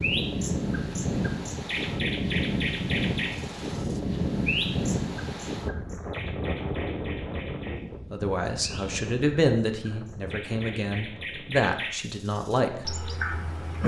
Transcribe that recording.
Otherwise, how should it have been that he never came again? That she did not like.